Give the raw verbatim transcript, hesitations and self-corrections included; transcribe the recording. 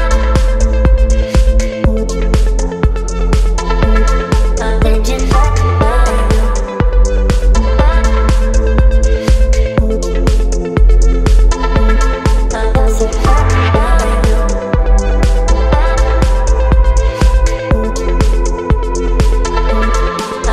(no speech)